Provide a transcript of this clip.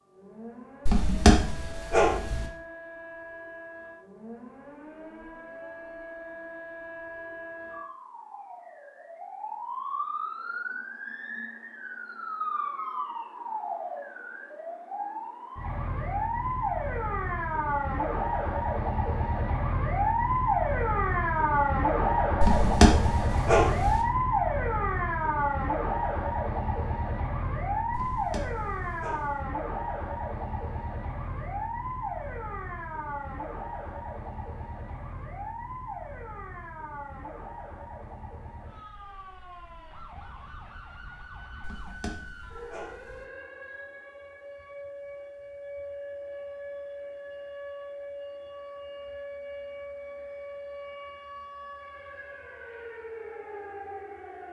(no speech)